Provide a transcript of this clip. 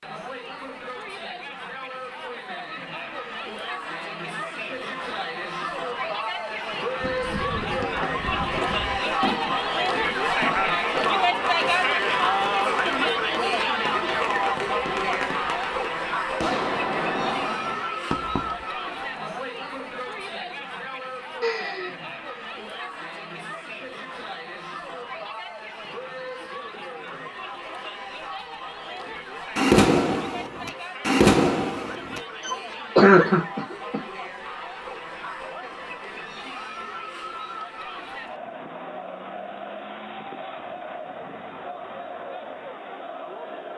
(no speech)